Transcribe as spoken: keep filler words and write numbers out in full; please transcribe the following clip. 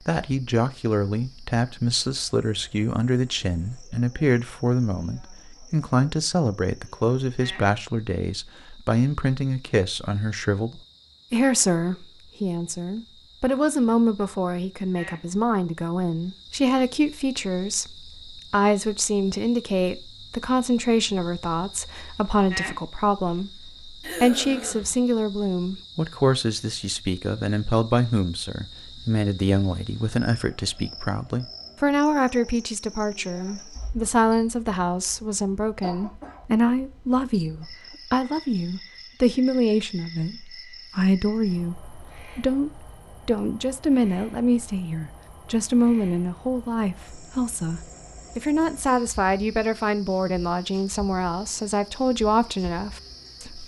That he jocularly tapped Missus Sliderskew under the chin, and appeared, for the moment, inclined to celebrate the close of his bachelor days by imprinting a kiss on her shriveled. "Here, sir," he answered. But it was a moment before he could make up his mind to go in. She had acute features, eyes which seemed to indicate the concentration of her thoughts upon a difficult problem, and cheeks of singular bloom. "What course is this you speak of, and impelled by whom, sir?" demanded the young lady, with an effort to speak proudly. For an hour after Peachy's departure, the silence of the house was unbroken. "And I love you. I love you. The humiliation of it. I adore you. Don't, don't, just a minute, let me stay here. Just a moment in a whole life. Elsa." "If you're not satisfied, you better find board and lodging somewhere else, as I've told you often enough."